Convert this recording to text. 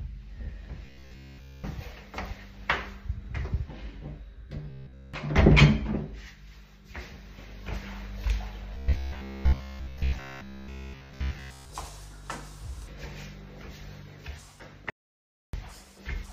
(no speech)